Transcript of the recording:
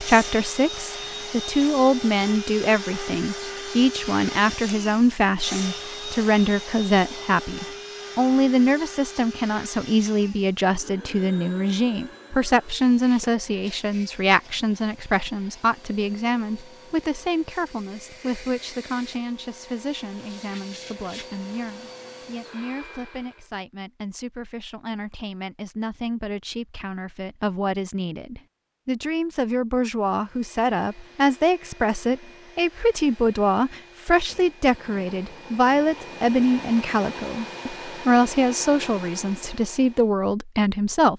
Chapter 6. The two old men do everything, each one after his own fashion, to render Cosette happy. Only the nervous system cannot so easily be adjusted to the new regime. Perceptions and associations, reactions and expressions ought to be examined with the same carefulness with which the conscientious physician examines the blood and the urine. Yet mere flippant excitement and superficial entertainment is nothing but a cheap counterfeit of what is needed. The dreams of your bourgeois who set up, as they express it, a pretty boudoir, freshly decorated, violet, ebony, and calico. Or else he has social reasons to deceive the world and himself.